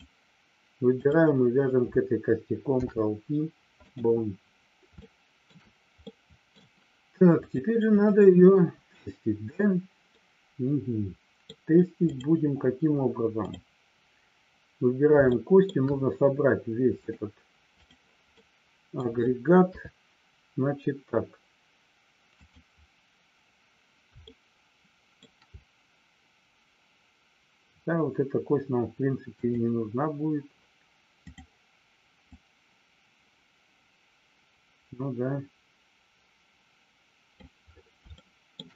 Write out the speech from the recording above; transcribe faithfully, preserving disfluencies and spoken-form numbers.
Выбираем и вяжем к этой кости контрол-P, bone. Так, теперь же надо ее тестить, да? Угу. Тестить будем каким образом? Выбираем кости, нужно собрать весь этот агрегат. Значит так. Да, вот эта кость нам в принципе не нужна будет. Ну да.